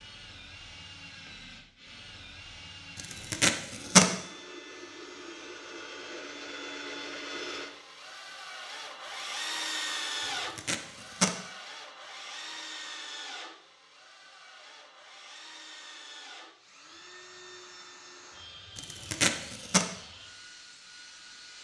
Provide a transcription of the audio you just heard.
(no speech)